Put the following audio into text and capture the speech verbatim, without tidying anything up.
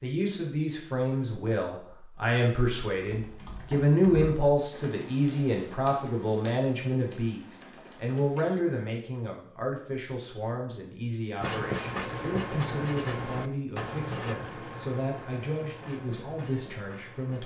The use of these frames will, I am persuaded, give a new impulse to the easy and profitable management of bees, and will render the making of artificial swarms an easy operation. Very considerable quantity of fixed air, so that I judged it was all discharged from the